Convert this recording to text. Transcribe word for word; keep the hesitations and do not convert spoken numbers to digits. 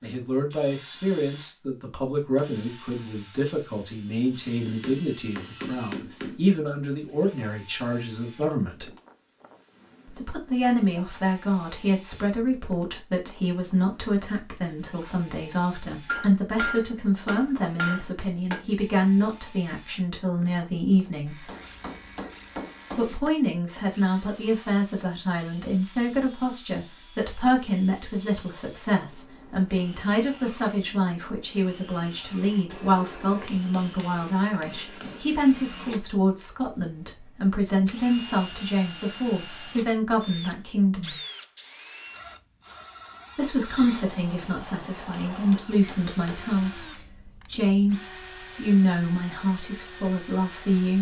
They had learned by experience that the public revenue could with difficulty maintain the dignity of the crown even under the ordinary charges of government. To put the enemy off their guard, he had spread a report that he was not to attack them till some days after; and the better to confirm them in this opinion, he began not the action till near the evening. But Poynings had now put the affairs of that island in so good a posture that Perkin met with little success, and being tired of the savage life which he was obliged to lead while skulking among the wild Irish, he bent his course towards Scotland, and presented himself to James the Fourth, who then governed that kingdom. This was comforting, if not satisfying, and loosened my tongue. Jane, you know my heart is full of love for you,